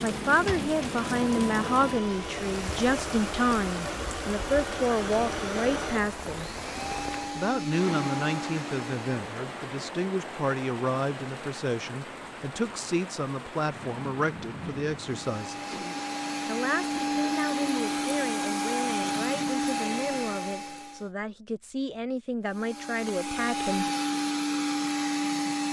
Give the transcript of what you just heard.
My father hid behind the mahogany tree just in time, and the first four walked right past him. About noon on the 19th of November, the distinguished party arrived in a procession and took seats on the platform erected for the exercises. At last he came out into the clearing and ran right into the middle of it so that he could see anything that might try to attack him.